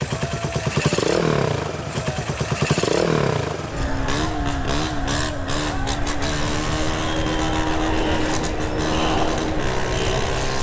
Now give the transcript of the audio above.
(no speech)